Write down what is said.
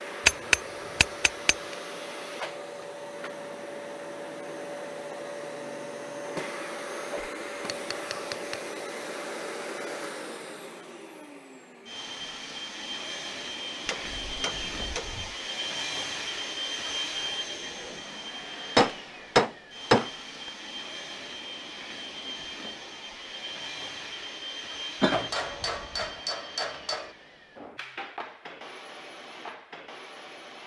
(no speech)